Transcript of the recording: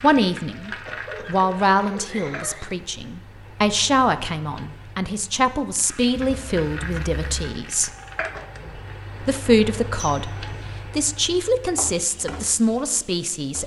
One evening, while Rowland Hill was preaching, a shower came on, and his chapel was speedily filled with devotees. The food of the cod. This chiefly consists of the smaller species